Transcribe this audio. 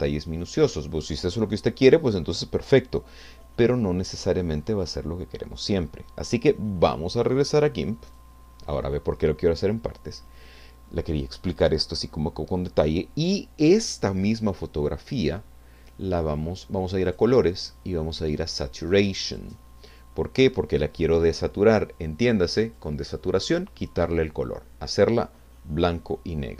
detalles minuciosos. Pues si eso es lo que usted quiere, pues entonces perfecto, pero no necesariamente va a ser lo que queremos siempre. Así que vamos a regresar a GIMP. Ahora ve por qué lo quiero hacer en partes. Le quería explicar esto así como con detalle, y esta misma fotografía la vamos a ir a colores y vamos a ir a saturation. ¿Por qué? Porque la quiero desaturar, entiéndase, con desaturación, quitarle el color, hacerla blanco y negro.